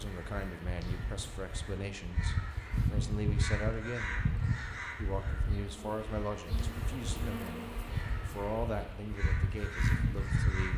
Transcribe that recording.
I'm the kind of man you press for explanations. Presently we set out again. He walked with me as far as my lodgings, refused to come in. For all that, lingered at the gate as if loath to leave.